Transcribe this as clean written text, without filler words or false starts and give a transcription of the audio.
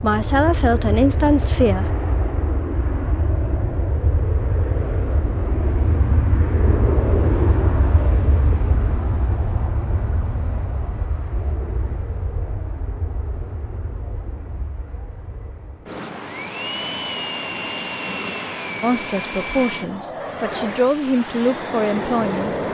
Marcella felt an instant fear. Monstrous proportions, but she drove him to look for employment